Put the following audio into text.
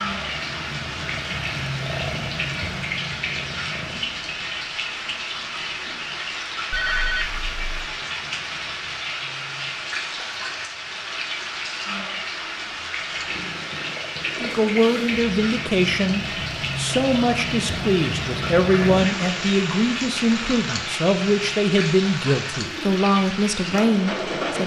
Like a word in their vindication, so much displeased with everyone at the egregious imprudence of which they had been guilty. Go along with Mr. Vrain, said